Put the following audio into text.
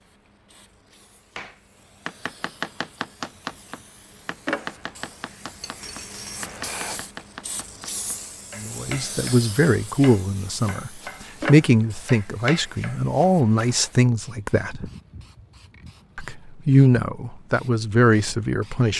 That was very cool in the summer, making you think of ice cream and all nice things like that. You know, that was very severe punishment.